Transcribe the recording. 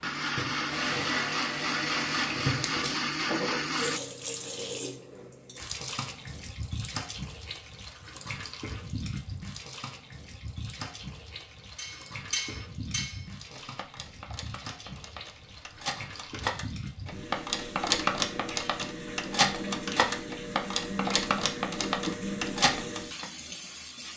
(no speech)